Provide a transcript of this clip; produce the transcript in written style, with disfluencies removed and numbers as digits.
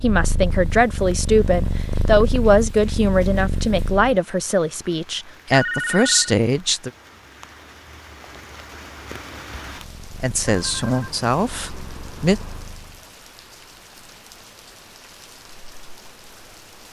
He must think her dreadfully stupid, though he was good-humored enough to make light of her silly speech. At the first stage, and says to himself,